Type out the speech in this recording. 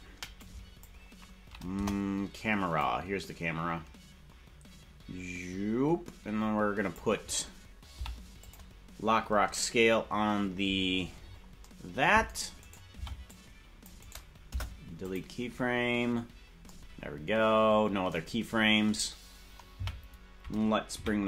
Camera. Here's the camera. Zoop. And then we're going to put Lock Rock Scale on that. Delete keyframe. There we go. No other keyframes. Let's bring